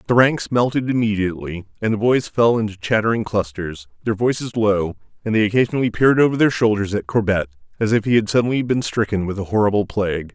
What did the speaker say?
The ranks melted immediately, and the boys fell into chattering clusters, their voices low, and they occasionally peered over their shoulders at Corbett, as if he had suddenly been stricken with a horrible plague.